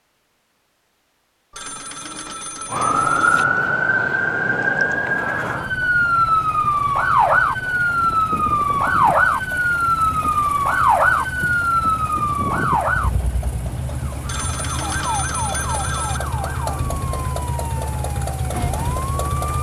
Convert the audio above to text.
(no speech)